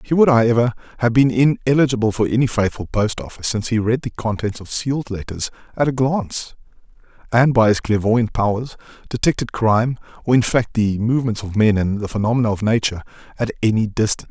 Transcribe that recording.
He would, however, have been ineligible for any faithful post office since he read the contents of sealed letters at a glance, and by his clairvoyant powers detected crime, or in fact the movements of men and the phenomena of nature, at any distance.